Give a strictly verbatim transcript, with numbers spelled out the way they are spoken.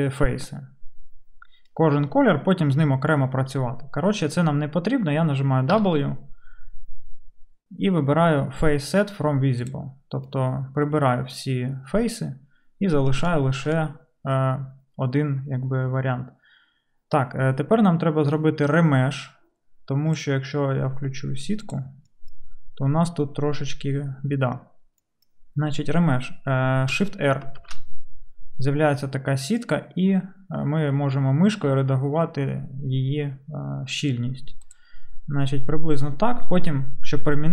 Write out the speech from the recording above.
фейси. Кожен колір, потім з ним окремо працювати. Коротше, це нам не потрібно, я нажимаю W і вибираю Face Set from Visible. Тобто прибираю всі фейси і залишаю лише е, один якби, варіант. Так, е, тепер нам треба зробити ремеш, тому що якщо я включу сітку, то у нас тут трошечки біда. Значить, ремеш, е, Shift-R. З'являється така сітка, і ми можемо мишкою редагувати її щільність. Значить, приблизно так. Потім, щоб примінити,